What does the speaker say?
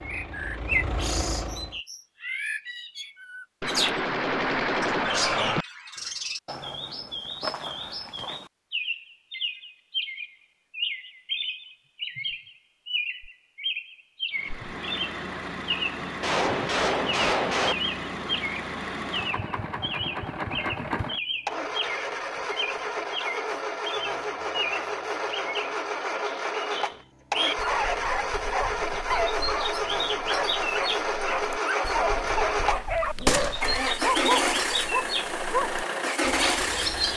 (no speech)